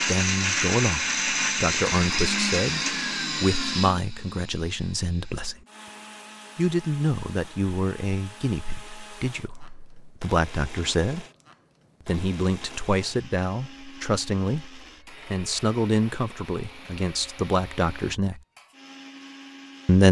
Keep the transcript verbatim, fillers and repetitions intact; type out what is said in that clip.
Then go along, Doctor Arnquist said, with my congratulations and blessing. You didn't know that you were a guinea pig, did you? The Black Doctor said. Then he blinked twice at Dal, trustingly, and snuggled in comfortably against the Black Doctor's neck. And then